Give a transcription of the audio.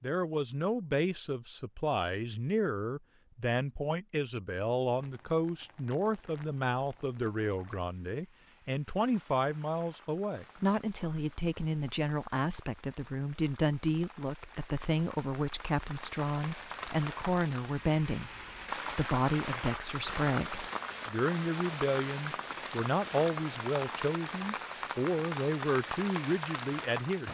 there was no base of supplies nearer than Point Isabel on the coast north of the mouth of the Rio Grande and 25 miles away. Not until he had taken in the general aspect of the room did Dundee look at the thing over which Captain Strachan and the coroner were bending, the body of Dexter Sprague. During the rebellion were not always well chosen, or they were too rigidly adhered